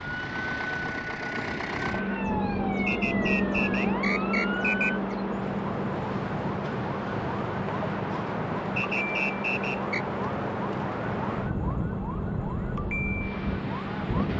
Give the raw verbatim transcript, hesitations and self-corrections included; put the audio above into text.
(no speech)